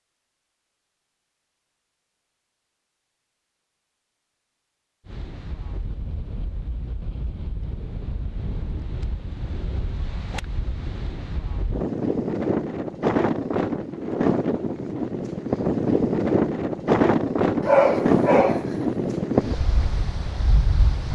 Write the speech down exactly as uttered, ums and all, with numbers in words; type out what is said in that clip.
(no speech)